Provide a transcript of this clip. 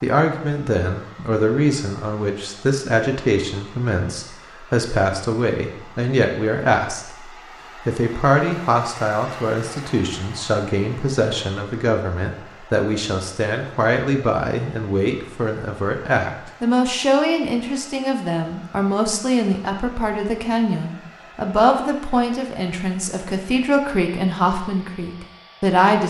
The argument then, or the reason on which this agitation commenced, has passed away, and yet we are asked, if a party hostile to our institutions shall gain possession of the government, that we shall stand quietly by and wait for an overt act. The most showy and interesting of them are mostly in the upper part of the canyon, above the point of entrance of Cathedral Creek and Hoffman Creek, that I